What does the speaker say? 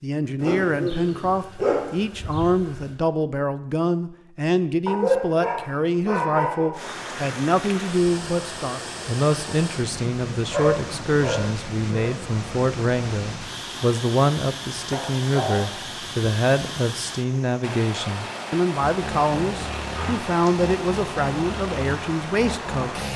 The engineer and Pencroft, each armed with a double-barreled gun, and Gideon Spilett carrying his rifle, had nothing to do but start. The most interesting of the short excursions we made from Fort Wrangell was the one up the Stikine River to the head of steam navigation. Examined by the colonists, who found that it was a fragment of Ayrton's waistcoat.